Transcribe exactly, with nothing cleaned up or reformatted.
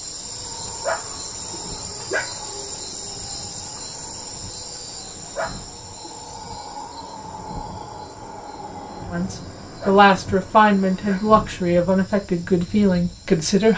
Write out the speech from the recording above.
The last refinement and luxury of unaffected good feeling. Consider